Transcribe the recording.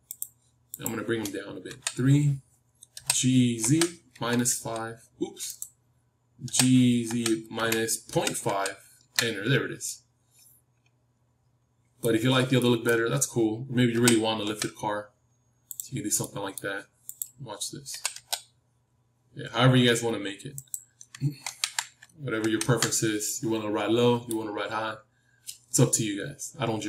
I'm going to bring them down a bit. 3gz minus 5. Oops. gz minus 0.5. Enter. There it is. But if you like the other look better, that's cool. Maybe you really want a lifted car. So you can do something like that. Watch this. Yeah, however you guys want to make it. Whatever your preference is. You want to ride low, you want to ride high. It's up to you guys. I don't judge.